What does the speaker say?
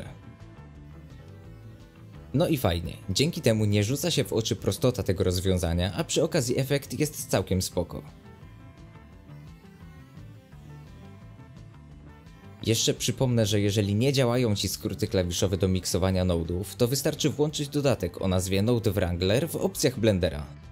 No i fajnie, dzięki temu nie rzuca się w oczy prostota tego rozwiązania, a przy okazji efekt jest całkiem spoko. Jeszcze przypomnę, że jeżeli nie działają Ci skróty klawiszowe do miksowania nodów, to wystarczy włączyć dodatek o nazwie Node Wrangler w opcjach Blendera.